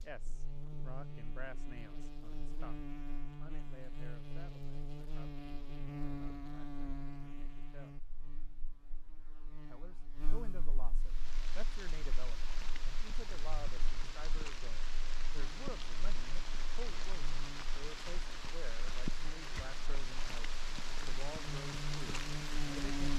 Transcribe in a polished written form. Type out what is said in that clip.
S, wrought in brass nails on its top. On it lay a pair of saddlebags about the tell. Tellers, go into the law circle. That's your native element. And into the law the subscriber is going. There's worlds of money in it. Holy worlds. There were places where, like smooth glass frozen ice, the walls rose through.